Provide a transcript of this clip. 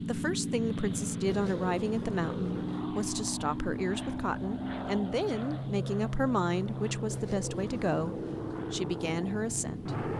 The first thing the princess did on arriving at the mountain was to stop her ears with cotton, and then, making up her mind which was the best way to go, she began her ascent.